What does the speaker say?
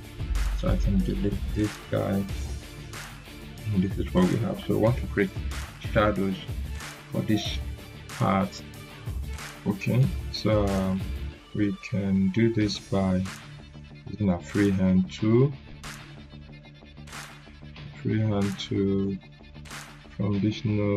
So I can delete this guy. And this is what we have. So I want to create shadows for this part. Okay, so we can do this by using a freehand tool. From this node.